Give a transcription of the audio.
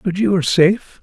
But you are safe.